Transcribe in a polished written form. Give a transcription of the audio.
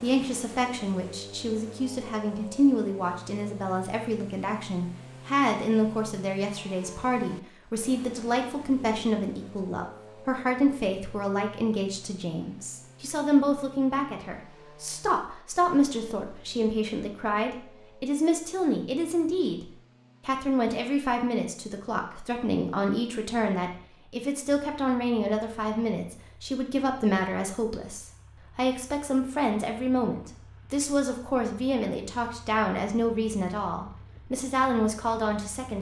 The anxious affection which she was accused of having continually watched in Isabella's every look and action had, in the course of their yesterday's party, received the delightful confession of an equal love. Her heart and faith were alike engaged to James. She saw them both looking back at her. "Stop, stop, Mr. Thorpe," she impatiently cried. "It is Miss Tilney, it is indeed." Catherine went every 5 minutes to the clock, threatening on each return that, if it still kept on raining another 5 minutes, she would give up the matter as hopeless. "I expect some friends every moment." This was, of course, vehemently talked down as no reason at all. Mrs. Allen was called on to second